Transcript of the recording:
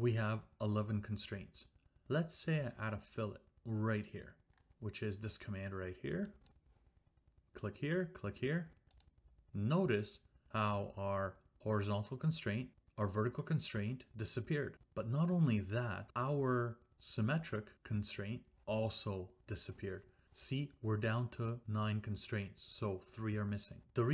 We have 11 constraints. Let's say I add a fillet right here, which is this command right here. Click here, click here. Notice how our horizontal constraint, our vertical constraint disappeared. But not only that, our symmetric constraint also disappeared. See, we're down to 9 constraints, so 3 are missing.